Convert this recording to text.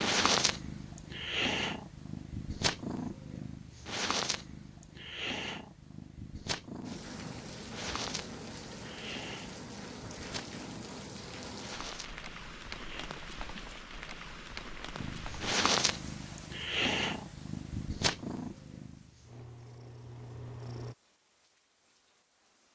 (no speech)